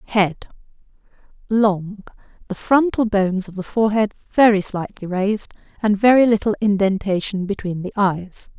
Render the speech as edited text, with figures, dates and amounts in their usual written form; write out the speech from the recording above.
Head. Long, the frontal bones of the forehead very slightly raised, and very little indentation between the eyes.